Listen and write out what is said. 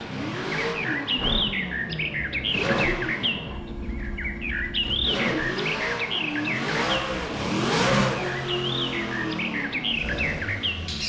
(no speech)